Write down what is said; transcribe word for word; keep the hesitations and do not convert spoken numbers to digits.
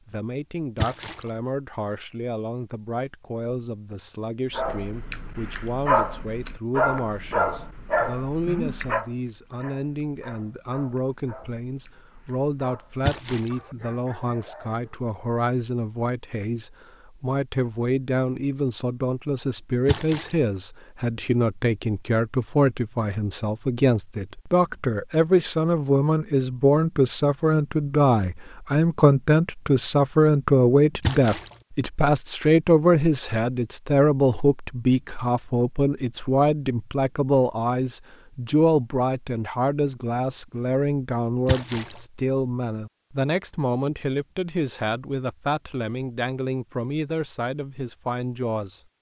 The mating ducks clamored harshly along the bright coils of the sluggish stream which wound its way through the marshes. The loneliness of these unending and unbroken plains rolled out flat beneath the low hung sky to a horizon of white haze, might have weighed down even so dauntless a spirit as his, had he not taken care to fortify himself against it. "Doctor, every son of woman is born to suffer and to die. I am content to suffer and to await death." It passed straight over his head, its terrible hooked beak half open, its wide implacable eyes, jewel bright and hard as glass, glaring downward with still menace. The next moment he lifted his head, with a fat lemming dangling from either side of his fine jaws.